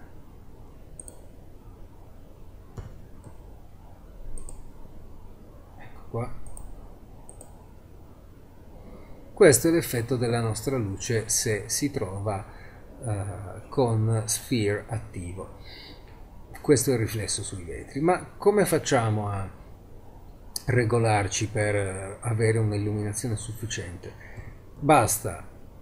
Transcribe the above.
Ecco qua. Questo è l'effetto della nostra luce se si trova con Sphere attivo. Questo è il riflesso sui vetri. Ma come facciamo a regolarci per avere un'illuminazione sufficiente? Basta